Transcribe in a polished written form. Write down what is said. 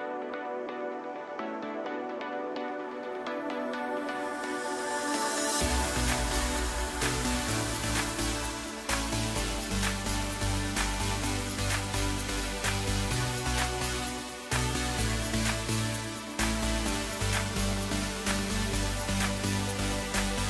(no speech)